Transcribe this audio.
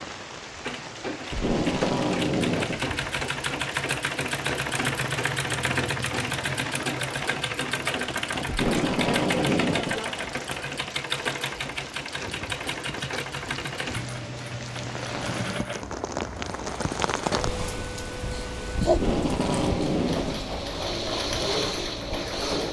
(no speech)